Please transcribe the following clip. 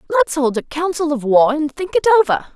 Let's hold a council of war and think it over.